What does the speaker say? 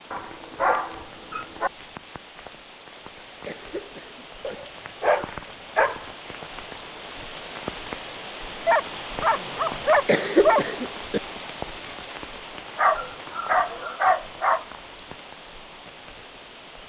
(no speech)